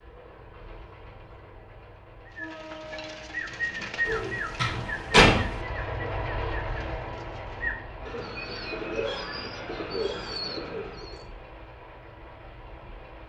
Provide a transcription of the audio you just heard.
(no speech)